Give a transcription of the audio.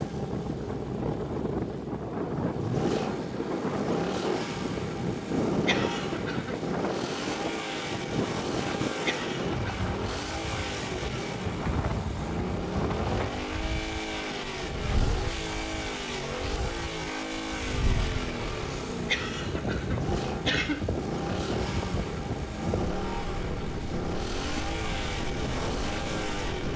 (no speech)